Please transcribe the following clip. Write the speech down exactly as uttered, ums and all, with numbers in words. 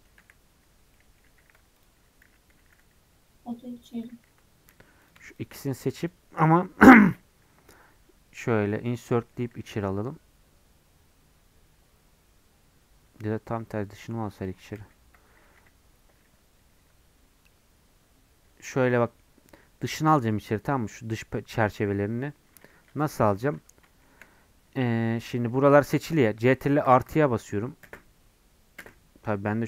Hadi içelim. Şu ikisini seçip ama şöyle insert deyip içeri alalım. Bir de tam tersi dışını mı alsaydık içeri? Şöyle bak. Dışını alacağım içeri, tamam mı? Şu dış çerçevelerini. Nasıl alacağım? Ee, şimdi buralar seçili ya. C T R L artıya basıyorum. Tabii bende